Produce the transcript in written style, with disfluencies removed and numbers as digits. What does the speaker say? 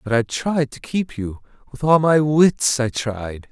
But I tried to keep you. With all my wits I tried.